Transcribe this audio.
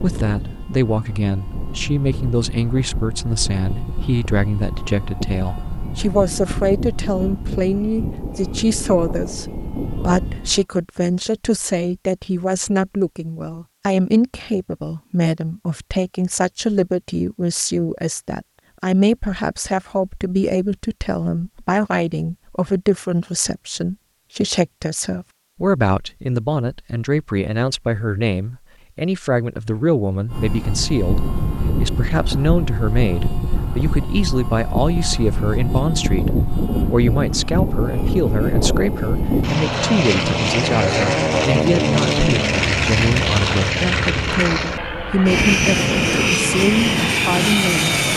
With that, they walk again, she making those angry spurts in the sand, he dragging that dejected tail. She was afraid to tell him plainly that she saw this, but she could venture to say that he was not looking well. I am incapable, madam, of taking such a liberty with you as that. I may perhaps have hoped to be able to tell him, by writing, of a different reception. She checked herself. Whereabout, in the bonnet and drapery announced by her name, any fragment of the real woman may be concealed, is perhaps known to her maid, but you could easily buy all you see of her in Bond Street, or you might scalp her and peel her and scrape her and make 2 witty twopence out of her, and yet not penetrate genuine autograph. He made an effort to assume a parting name.